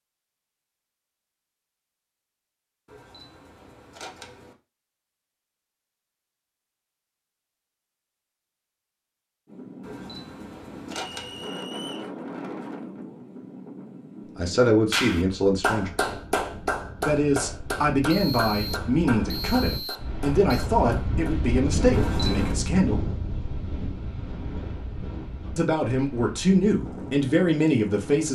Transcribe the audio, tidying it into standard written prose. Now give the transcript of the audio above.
I said I would see the insolent stranger. That is, I began by meaning to cut him, and then I thought it would be a mistake to make a scandal. About him were too new, and very many of the faces